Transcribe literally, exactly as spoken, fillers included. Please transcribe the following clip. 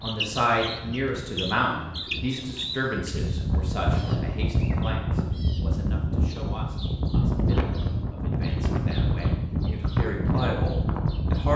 On the side nearest to the mountain, these disturbances were such that a hasty glance was enough to show us the impossibility of advancing that way. If very pliable and hard